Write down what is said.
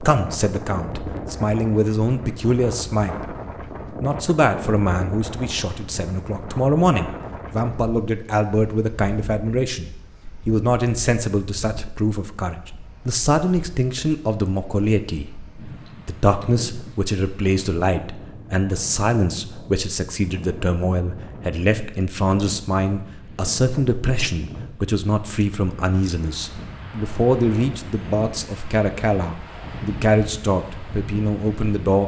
"Come," said the Count, smiling with his own peculiar smile. "Not so bad for a man who is to be shot at 7 o'clock tomorrow morning." Vampa looked at Albert with a kind of admiration. He was not insensible to such a proof of courage. The sudden extinction of the Moccolieti, the darkness which had replaced the light, and the silence which had succeeded the turmoil had left in Franz's mind a certain depression which was not free from uneasiness. Before they reached the baths of Caracalla, the carriage stopped. Peppino opened the door